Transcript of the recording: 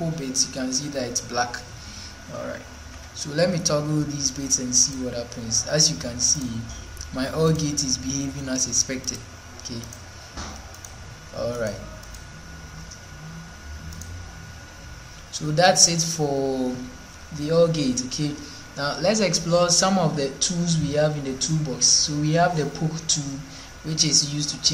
bits, you can see that it's black. Alright, so let me toggle these bits and see what happens. As you can see, my OR gate is behaving as expected. Okay, alright, so that's it for the OR gate. Okay, now let's explore some of the tools we have in the toolbox. So we have the poke tool, which is used to change